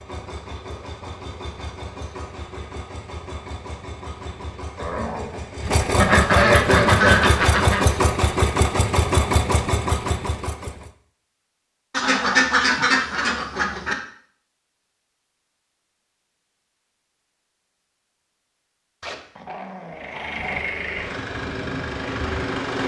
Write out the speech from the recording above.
(no speech)